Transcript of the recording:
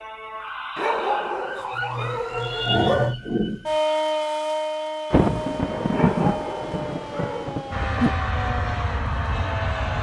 (no speech)